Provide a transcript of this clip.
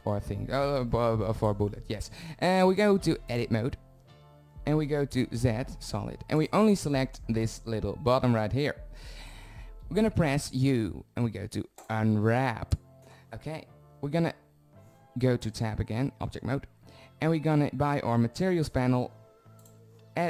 or thing, for a bullet, yes. And we go to edit mode, and we go to Z solid, and we only select this little bottom right here. We're gonna press U, and we go to unwrap. Okay, we're gonna go to tab again, object mode, and we're gonna by our materials panel